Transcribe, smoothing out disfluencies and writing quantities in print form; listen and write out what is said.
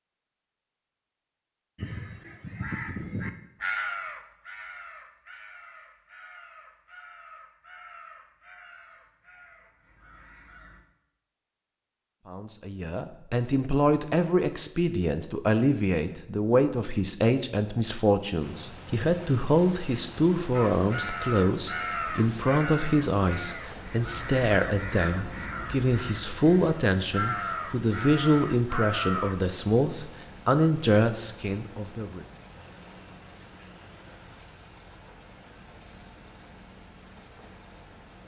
Pounds a year and employed every expedient to alleviate the weight of his age and misfortunes. He had to hold his two forearms close in front of his eyes and stare at them, giving his full attention to the visual impression of the smooth, uninjured skin of the wrist.